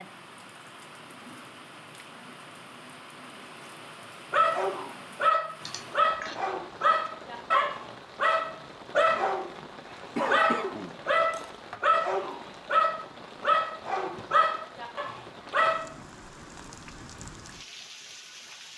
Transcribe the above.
(no speech)